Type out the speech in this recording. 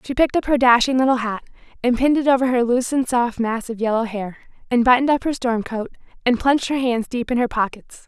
She picked up her dashing little hat and pinned it over her loose and soft mass of yellow hair, and buttoned up her storm coat, and plunged her hands deep in her pockets.